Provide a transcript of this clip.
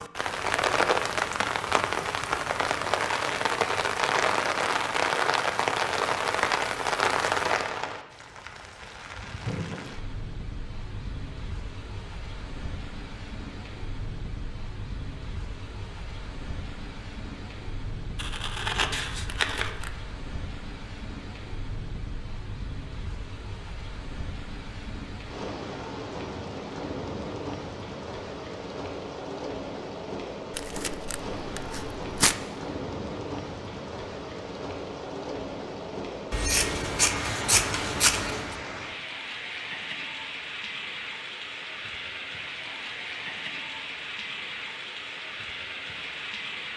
(no speech)